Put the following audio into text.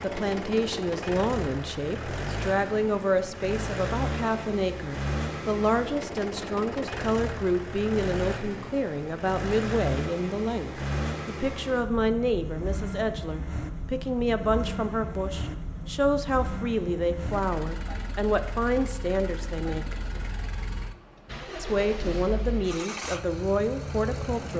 The plantation is long in shape, straggling over a space of about half an acre, the largest and strongest colored group being in an open clearing about midway in the length. The picture of my neighbor, Mrs. Edgeler, picking me a bunch from her bush, shows how freely they flower and what fine standards they make. Its way to one of the meetings of the Royal Horticultural